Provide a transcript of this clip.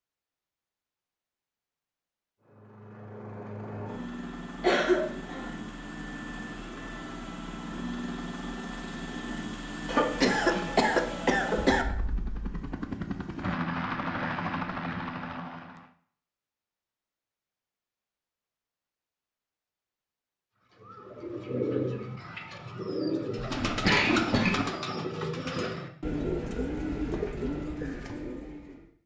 (no speech)